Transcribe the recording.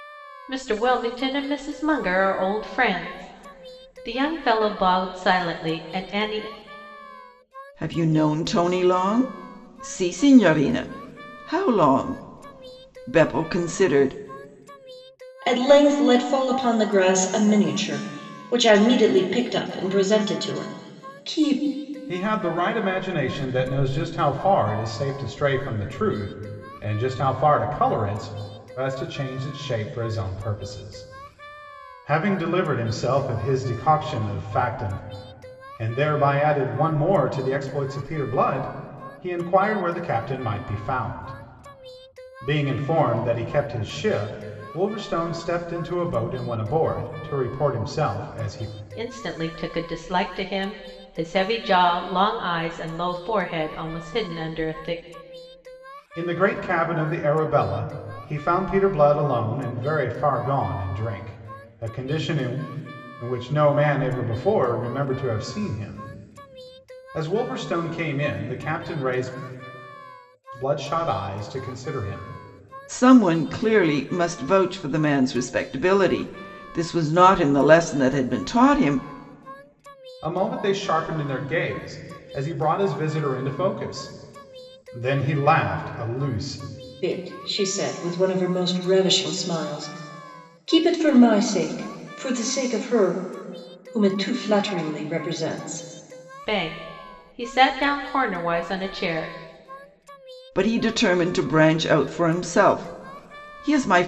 Mr. Wilmington and Mrs. Munger are old friends." The young fellow bowed silently, and Annie— "Have you known Tony long?" "Si, signorina." "How long?" Beppo considered. At length let fall upon the grass a miniature, which I immediately picked up and presented to her. "Keep." He had the right imagination that knows just how far it is safe to stray from the truth, and just how far to color it, so as to change its shape for his own purposes. Having delivered himself of his decoction of factum, and thereby added one more to the exploits of Peter Blood, he inquired where the captain might be found. Being informed that he kept his ship, Wolverstone stepped into a boat and went aboard to report himself as he instantly took a dislike to him, his heavy jaw, long eyes, and low forehead almost hidden under a thick— In the great cabin of the Arabella, he found Peter Blood alone and very far gone in drink, a condition in which no man ever before remembered to have seen him. As Wolverstone came in, the captain raised bloodshot eyes to consider him. Someone clearly must vouch for the man's respectability. This was not in the lesson that had been taught him. A moment they sharpened in their gaze as he brought his visitor into focus. Then he laughed a loose bit, she said, with one of her most ravishing smiles. "Keep it for my sake, for the sake of her whom it too flatteringly represents." Bang! He sat down cornerwise on a chair. But he determined to branch out for himself. "He is my